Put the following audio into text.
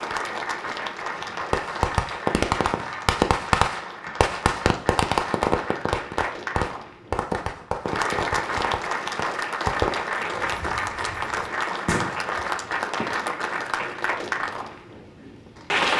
(no speech)